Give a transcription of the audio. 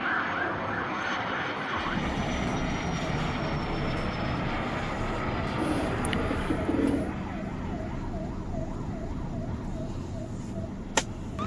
(no speech)